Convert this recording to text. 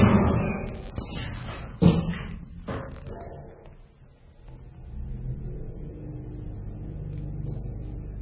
(no speech)